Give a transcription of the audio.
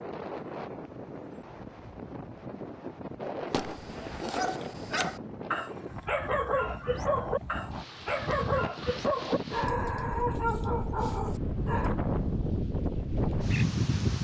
(no speech)